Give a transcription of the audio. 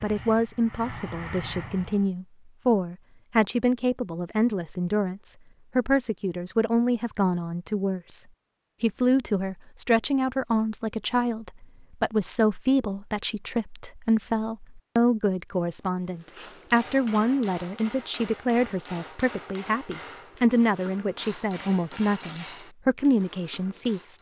but it was impossible this should continue. For, had she been capable of endless endurance, her persecutors would only have gone on to worse. He flew to her, stretching out her arms like a child, but was so feeble that she tripped and fell. No good correspondent. After one letter in which she declared herself perfectly happy, and another in which she said almost nothing, her communication ceased.